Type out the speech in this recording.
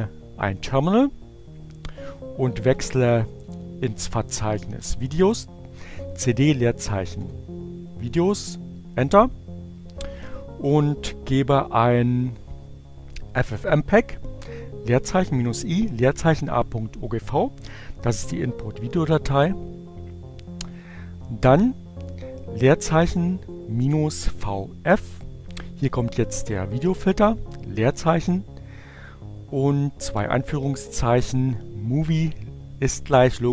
ein Terminal und wechsle ins Verzeichnis Videos, CD Leerzeichen Videos, Enter, und gebe ein FFmpeg Leerzeichen -i Leerzeichen a.ogv, das ist die Input-Videodatei, dann Leerzeichen -vf, hier kommt jetzt der Videofilter, Leerzeichen und 2 Anführungszeichen, Movie ist gleich